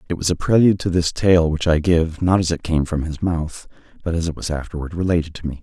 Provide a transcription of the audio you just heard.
It was a prelude to this tale which I give, not as it came from his mouth, but as it was afterward related to me.